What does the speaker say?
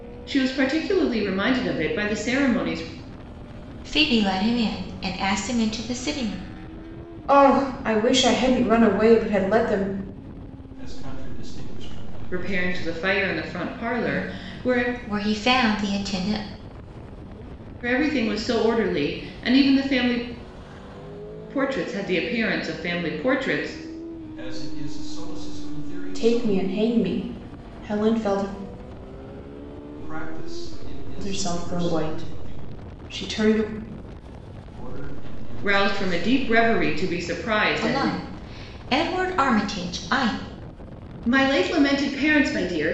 She was particularly reminded of it by the ceremonies. Phoebe let him in and asked him into the sitting room. Oh, I wish I hadn't run away but had let them. As contradistinguished from repairing to the fire in the front parlor, where he found the attendant. Where everything was so orderly, and even the family portraits had the appearance of family portraits. As it is a solecism theory. Take me and hang me. Helen felt practice herself grow white. She turned, roused from a deep reverie to be surprised. Alone. Edward Armitage, my late lamented parents, my dear.